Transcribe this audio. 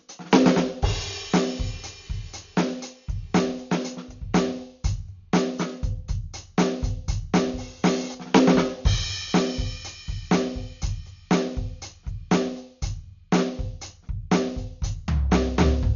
(no speech)